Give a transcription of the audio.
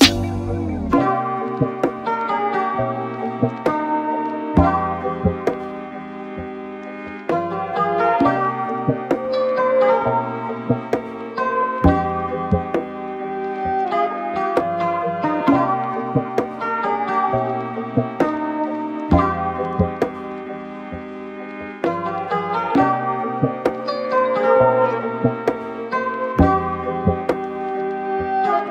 (no speech)